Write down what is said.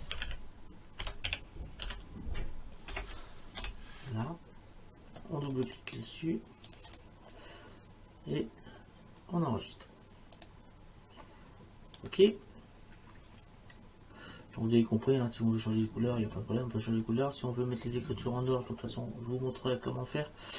Voilà. On double-clique dessus et on enregistre. Ok. Donc vous avez compris, hein, si on veut changer les couleurs, il n'y a pas de problème, on peut changer les couleurs. Si on veut mettre les écritures en dehors, de toute façon, je vous montrerai comment faire.